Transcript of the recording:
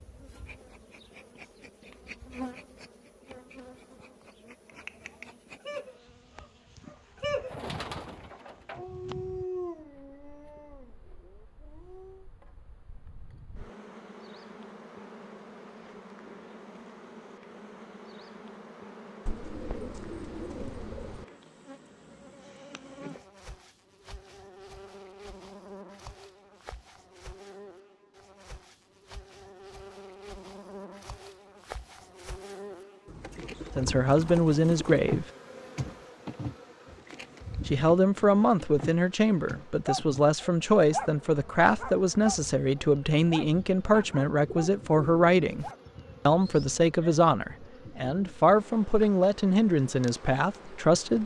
Since her husband was in his grave. She held him for a month within her chamber, but this was less from choice than for the craft that was necessary to obtain the ink and parchment requisite for her writing, for the sake of his honor, and, far from putting let and hindrance in his path, trusted